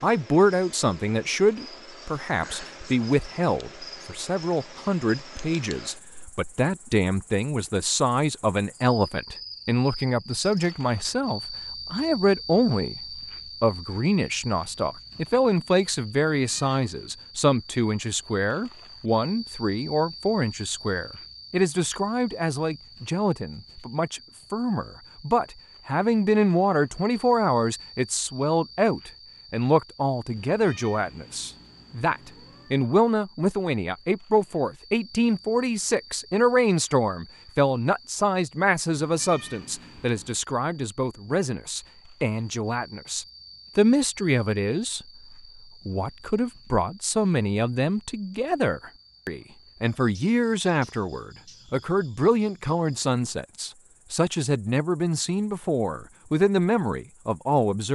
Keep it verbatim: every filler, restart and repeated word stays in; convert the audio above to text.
I blurt out something that should, perhaps, be withheld for several hundred pages. But that damn thing was the size of an elephant. In looking up the subject myself, I have read only of greenish nostoc. It fell in flakes of various sizes, some two inches square, one, three, or four inches square. It is described as like gelatin, but much firmer. But, having been in water twenty-four hours, it swelled out and looked altogether gelatinous. That, in Vilna, Lithuania, April fourth, eighteen forty-six, in a rainstorm, fell nut-sized masses of a substance that is described as both resinous and gelatinous. The mystery of it is, what could have brought so many of them together? And for years afterward, occurred brilliant colored sunsets, such as had never been seen before, within the memory of all observers.